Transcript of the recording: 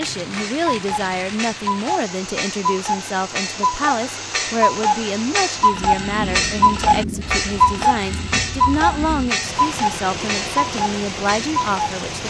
He really desired nothing more than to introduce himself into the palace, where it would be a much easier matter for him to execute his designs, did not long excuse himself from accepting the obliging offer which the